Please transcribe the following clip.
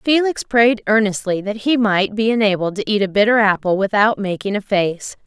Felix prayed earnestly that he might be enabled to eat a bitter apple without making a face.